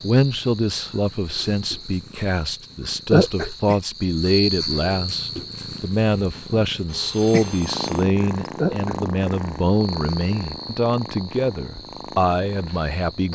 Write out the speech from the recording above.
When shall this slough of sense be cast, this dust of thoughts be laid at last, the man of flesh and soul be slain, and the man of bone remain, and on together, I and my happy